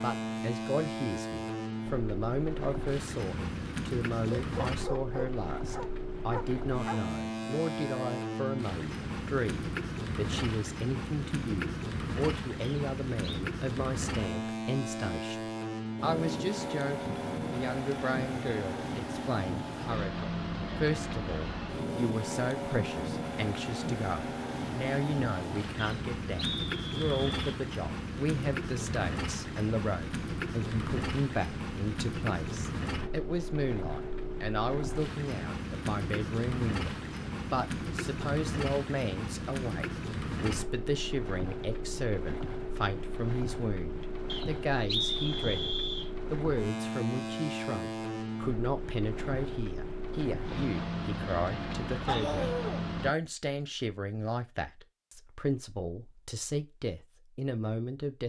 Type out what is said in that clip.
But as God hears me, from the moment I first saw her to the moment I saw her last, I did not know, nor did I for a moment dream that she was anything to you or to any other man of my stamp and station. I was just joking, the younger Graham girl explained hurriedly. First of all, you were so precious anxious to go. Now you know we can't get down. We're all for the job. We have the stakes and the rope, and can put them back into place. It was moonlight, and I was looking out at my bedroom window. But suppose the old man's awake, whispered the shivering ex-servant, faint from his wound. The gaze he dreaded, the words from which he shrunk, could not penetrate here. Here, you, he cried to the third man. Don't stand shivering like that. It's a principle to seek death in a moment of